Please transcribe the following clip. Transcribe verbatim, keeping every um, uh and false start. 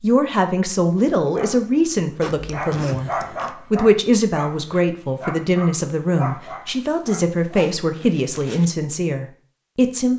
Your having so little is a reason for looking for more." With which Isabel was grateful for the dimness of the room. She felt as if her face were hideously insincere. "It's impossible.